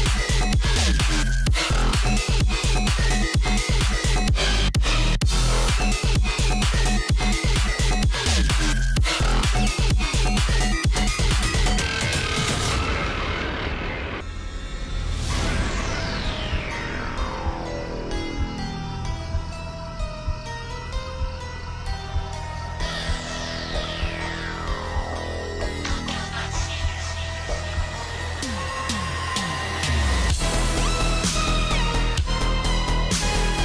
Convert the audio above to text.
(no speech)